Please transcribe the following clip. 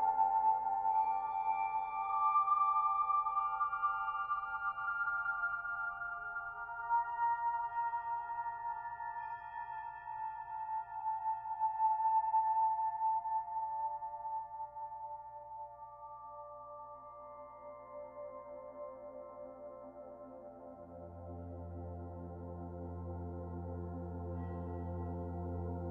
(no speech)